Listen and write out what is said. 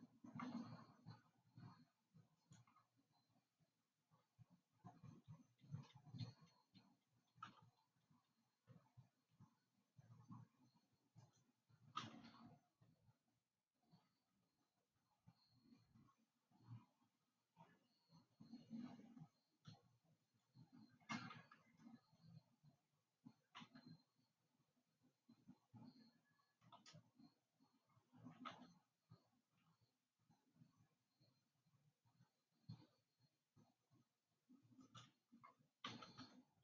(no speech)